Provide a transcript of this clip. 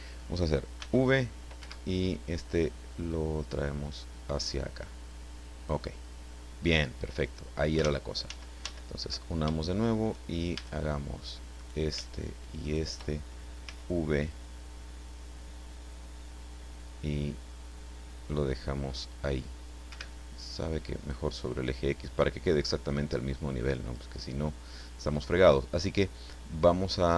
Vamos a hacer V y este lo traemos hacia acá. Ok, bien, perfecto, ahí era la cosa. Entonces unamos de nuevo y hagamos este y este, V, y lo dejamos ahí. Sabe que mejor sobre el eje X para que quede exactamente al mismo nivel, ¿no? Pues que si no estamos fregados. Así que vamos a